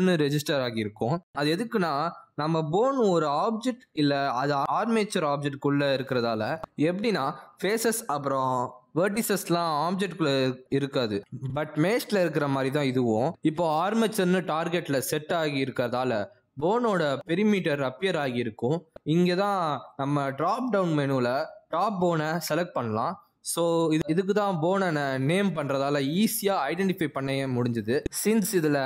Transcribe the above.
Register ஆகியிருக்கும். அது எதுக்குன்னா நம்ம போன் ஒரு ஆப்ஜெக்ட் இல்லை அது ஆர்மேச்சர் ஆப்ஜெக்ட்குள்ளே இருக்கிறதால எப்படின்னா ஃபேஸஸ் அப்புறம் வெர்டிசஸ்லாம் ஆப்ஜெக்ட்குள்ள இருக்காது. பட் மேஷ்ல இருக்கிற மாதிரி தான் இதுவும். இப்போ ஆர்மேச்சர்னு டார்கெட்ல செட் ஆகி இருக்கிறதால போனோட பெரிமீட்டர் அப்பியர் ஆகியிருக்கும். இங்கே தான் நம்ம ட்ராப் டவுன் மெனுவில் டாப் போனை செலக்ட் பண்ணலாம். ஸோ இதுக்கு தான் போனை நேம் பண்ணுறதால ஈஸியாக ஐடென்டிஃபை பண்ண முடிஞ்சுது. சின்ஸ் இதில்